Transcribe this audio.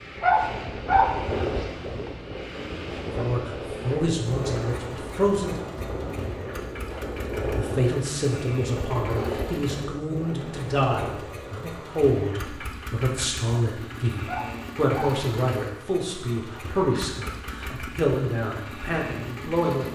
Always runs a little frozen. The fatal symptom was upon him. He was going to die, not of cold, but of strong fever. When horse and rider at full speed hurry still, hill and down, panting, blowing